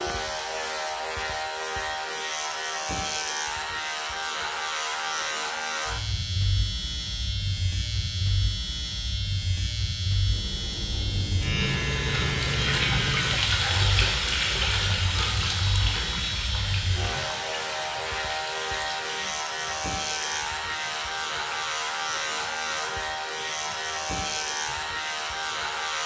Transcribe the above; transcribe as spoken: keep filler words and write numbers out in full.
(no speech)